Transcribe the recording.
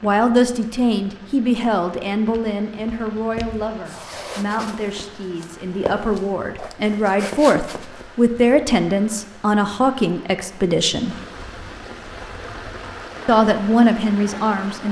While thus detained, he beheld Anne Boleyn and her royal lover mount their steeds in the upper ward and ride forth with their attendants on a hawking expedition. Saw that one of Henry's arms